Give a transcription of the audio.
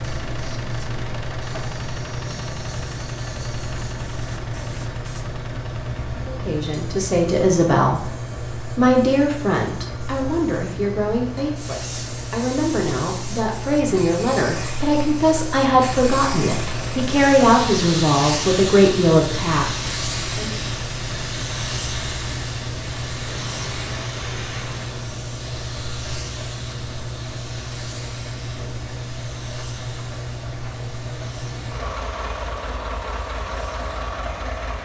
Occasion to say to Isabel, "My dear friend, I wonder if you're growing faithless. I remember now that phrase in your letter, but I confess I had forgotten it." He carried out his resolve with a great deal of tact.